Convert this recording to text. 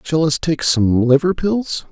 Shall us take some liver pills?